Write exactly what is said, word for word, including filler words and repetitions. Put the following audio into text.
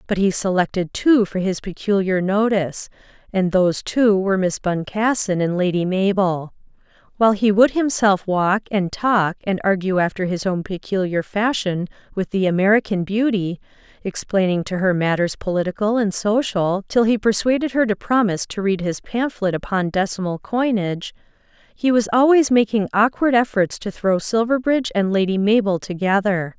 but he selected two for his peculiar notice, and those two were Miss Boncassen and Lady Mabel. While he would himself walk and talk and argue after his own peculiar fashion with the American beauty, explaining to her matters political and social till he persuaded her to promise to read his pamphlet upon decimal coinage, he was always making awkward efforts to throw Silverbridge and Lady Mabel together.